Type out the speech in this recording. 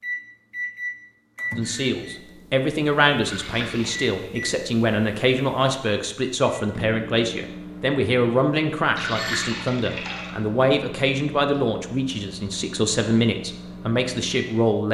and seals. Everything around us is painfully still, excepting when an occasional iceberg splits off from the parent glacier. Then we hear a rumbling crash like distant thunder, and the wave occasioned by the launch reaches us in 6 or 7 minutes and makes the ship roll